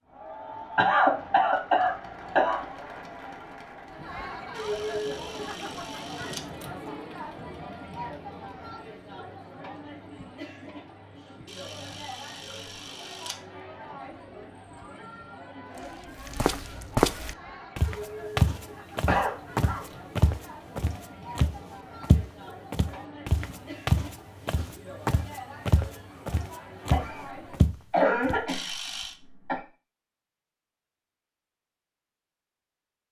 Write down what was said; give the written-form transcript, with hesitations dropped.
(no speech)